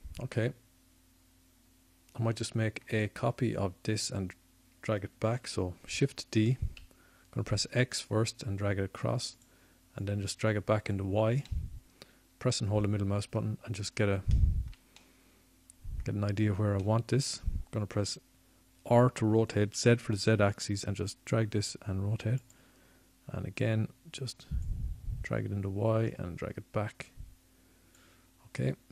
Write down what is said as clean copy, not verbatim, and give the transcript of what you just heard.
Okay. I might just make a copy of this and drag it back. So Shift D. I'm going to press X first and drag it across, and then just drag it back into Y. Press and hold the middle mouse button and just get an idea where I want this. I'm going to press R to rotate, Z for the Z axis, and just drag this and rotate. And again, just drag it into Y and drag it back. Okay,